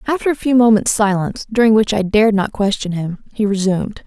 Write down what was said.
After a few moments' silence, during which I dared not question him, he resumed.